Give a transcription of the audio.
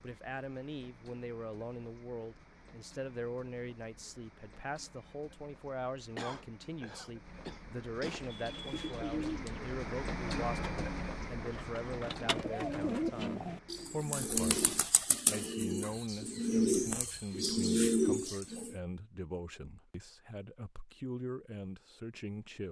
But if Adam and Eve, when they were alone in the world, instead of their ordinary night's sleep, had passed the whole 24 hours in one continued sleep, the duration of that 24 hours had been irrevocably lost to them, and been forever left out of their account of time. For my part, I see no necessary connection between comfort and devotion. This had a peculiar and searching chill.